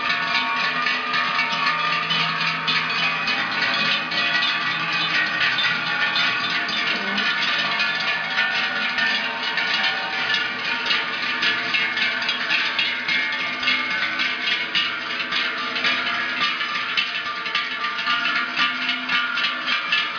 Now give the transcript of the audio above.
(no speech)